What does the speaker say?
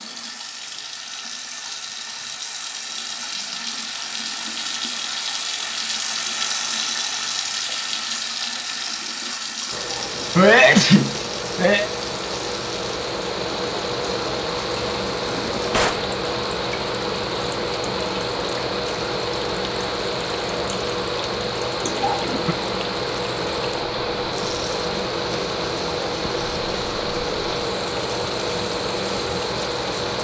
(no speech)